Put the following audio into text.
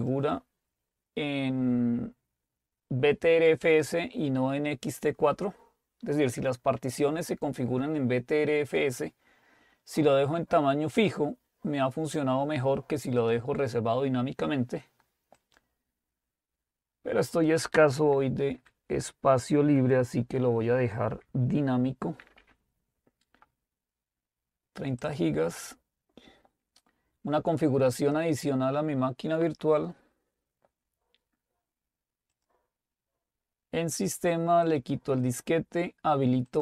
figura en BTRFS y no en XT4. Es decir, si las particiones se configuran en BTRFS, si lo dejo en tamaño fijo, me ha funcionado mejor que si lo dejo reservado dinámicamente. Pero estoy escaso hoy de espacio libre, así que lo voy a dejar dinámico. 30 gigas. Una configuración adicional a mi máquina virtual. En sistema le quito el disquete, habilito